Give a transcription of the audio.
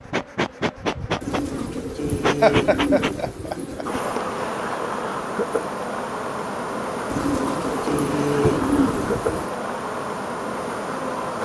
(no speech)